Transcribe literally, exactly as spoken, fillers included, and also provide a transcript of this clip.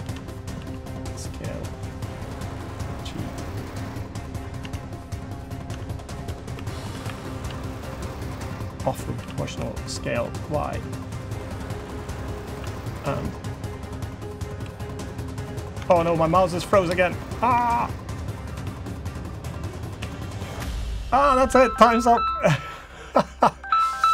Scale. Cheap. Off with proportional scale Y. Um. Oh no, my mouse is froze again. Ah! Ah, that's it. Time's up.